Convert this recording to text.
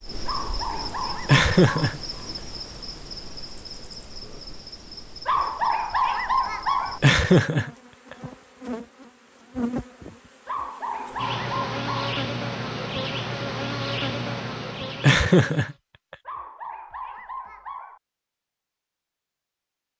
(no speech)